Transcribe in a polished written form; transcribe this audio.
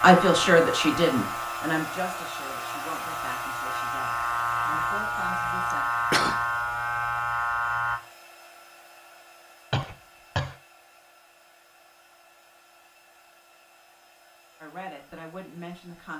I feel sure that she didn't, and I'm just as sure that she won't get back until she does. And the fourth clause of this I read it that I wouldn't mention the concept